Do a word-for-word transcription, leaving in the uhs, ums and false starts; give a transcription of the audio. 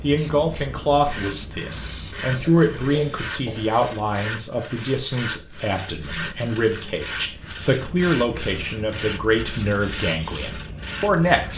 The engulfing cloth was thin, and through it Brian could see the outlines of the Dissen's abdomen and rib cage, the clear location of the great nerve ganglion, or neck,